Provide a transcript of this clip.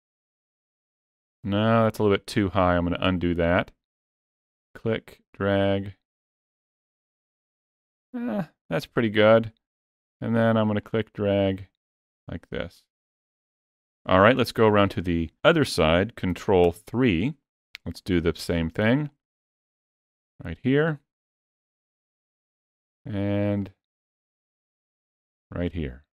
No, that's a little bit too high. I'm going to undo that. Click, drag. That's pretty good. And then I'm going to click, drag like this. All right, let's go around to the other side, Control 3. Let's do the same thing right here and right here.